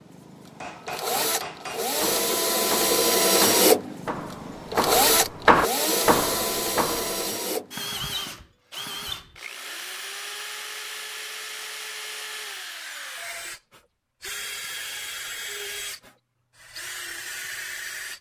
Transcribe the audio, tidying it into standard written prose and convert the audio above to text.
(no speech)